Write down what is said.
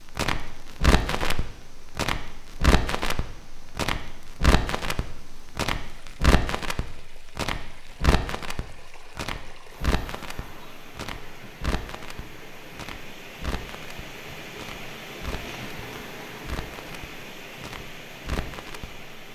(no speech)